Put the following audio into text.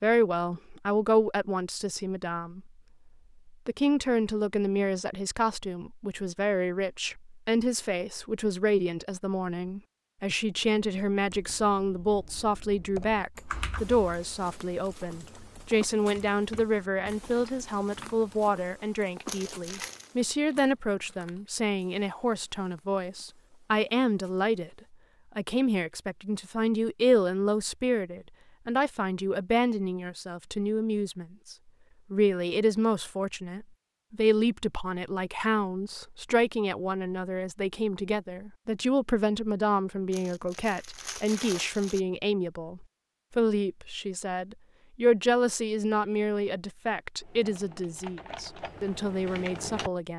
Very well, I will go at once to see Madame. The king turned to look in the mirrors at his costume, which was very rich, and his face, which was radiant as the morning. As she chanted her magic song, the bolts softly drew back, the doors softly opened. Jason went down to the river and filled his helmet full of water and drank deeply. Monsieur then approached them, saying in a hoarse tone of voice, I am delighted. I came here expecting to find you ill and low-spirited, and I find you abandoning yourself to new amusements. Really, it is most fortunate. They leaped upon it like hounds, striking at one another as they came together, that you will prevent Madame from being a coquette, and Guiche from being amiable. Philippe, she said, your jealousy is not merely a defect, it is a disease, until they were made supple again.